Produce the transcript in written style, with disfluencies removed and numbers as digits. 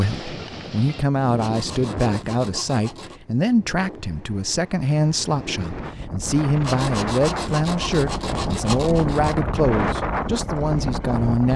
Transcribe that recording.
When he come out, I stood back out of sight and then tracked him to a second-hand slop shop and see him buy a red flannel shirt and some old ragged clothes, just the ones he's got on now.